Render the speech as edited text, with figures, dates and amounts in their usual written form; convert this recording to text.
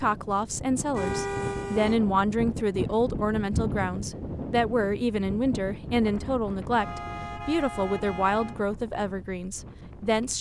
cock lofts and cellars. Then in wandering through the old ornamental grounds, that were, even in winter and in total neglect, beautiful with their wild growth of evergreens, thence